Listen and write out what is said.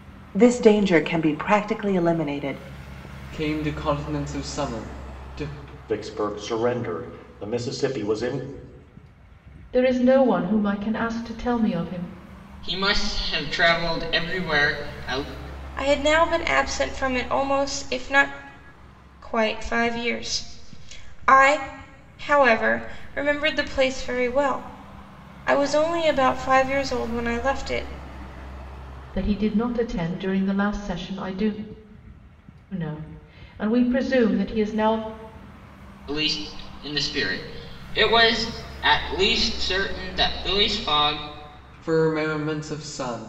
This danger can be practically eliminated. Came to continents of summer. Vicksburg surrendered. The Mississippi was in... There is no one whom I can ask to tell me of him. He must have traveled everywhere out. I had now been absent from it almost, if not quite, 5 years. I, however, remembered the place very well. I was only about 5 years old when I left it. That he did not attend during the last session, I do know, and we presume that he is now... At least in the spirit. It was at least certain that Phileas Fogg... For moments of sun,